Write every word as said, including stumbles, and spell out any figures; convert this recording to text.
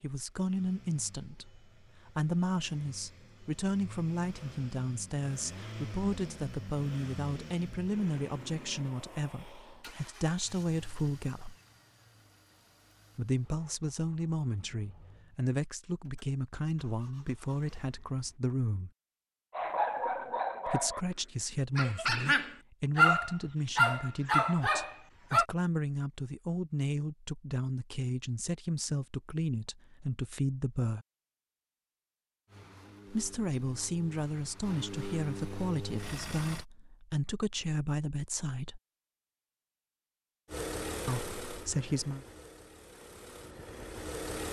He was gone in an instant, and the Marchioness, returning from lighting him downstairs, reported that the pony, without any preliminary objection whatever, had dashed away at full gallop. But the impulse was only momentary, and the vexed look became a kind one before it had crossed the room. He scratched his head mournfully, in reluctant admission that it did not, and clambering up to the old nail, took down the cage and set himself to clean it and to feed the bird. Mister Abel seemed rather astonished to hear of the quality of his guide, and took a chair by the bedside. "Oh," said his mother,